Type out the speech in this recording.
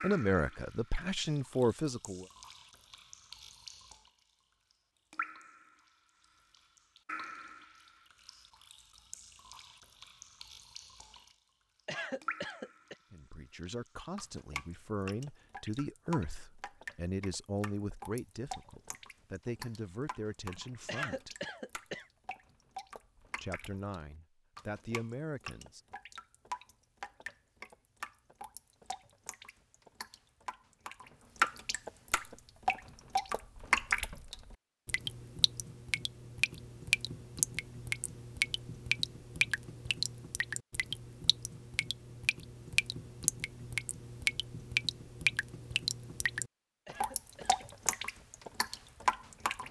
In America, the passion for physical and preachers are constantly referring to the earth, and it is only with great difficulty that they can divert their attention from it. Chapter 9. That the Americans